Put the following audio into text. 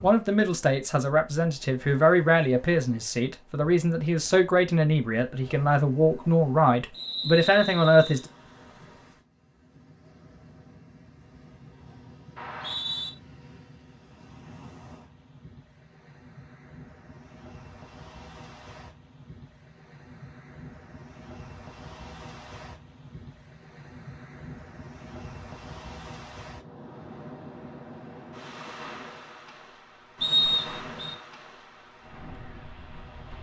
One of the Middle States has a representative who very rarely appears in his seat, for the reason that he is so great an inebriate that he can neither walk nor ride. But if anything on Earth is...